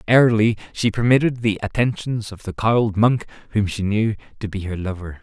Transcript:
Early, she permitted the attentions of the cowled monk, whom she knew to be her lover.